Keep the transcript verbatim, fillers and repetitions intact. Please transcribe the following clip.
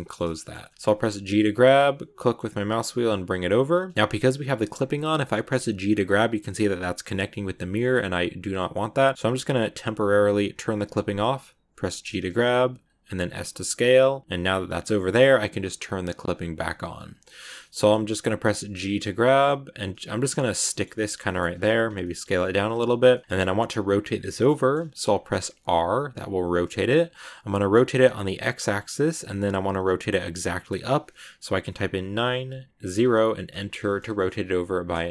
and close that. So I'll press G to grab, click with my mouse wheel and bring it over. Now, because we have the clipping on, if I press a G to grab, you can see that that's connecting with the mirror and I do not want that. So I'm just going to temporarily turn the clipping off, press G to grab, and then S to scale. And now that that's over there, I can just turn the clipping back on. So I'm just going to press G to grab, and I'm just going to stick this kind of right there, maybe scale it down a little bit. And then I want to rotate this over. So I'll press R, that will rotate it. I'm going to rotate it on the X axis, and then I want to rotate it exactly up. So I can type in nine, zero, and enter to rotate it over by